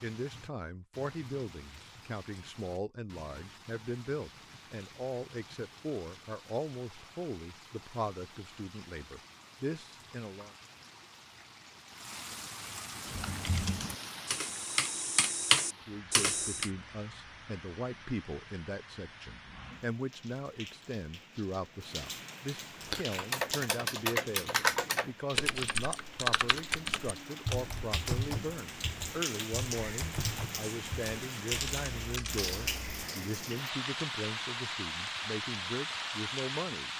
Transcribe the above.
In this time, 40 buildings, counting small and large, have been built, and all except 4 are almost wholly the product of student labor. This, in a large... exists between us and the white people in that section, and which now extend throughout the South. This kiln turned out to be a failure because it was not properly constructed or properly burned. Early one morning, I was standing near the dining room door, listening to the complaints of the students, making bricks with no money